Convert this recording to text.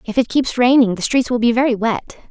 If it keeps raining, the streets will be very wet.